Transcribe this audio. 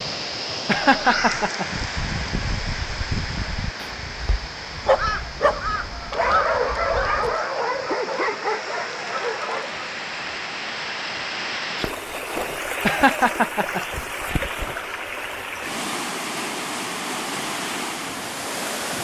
(no speech)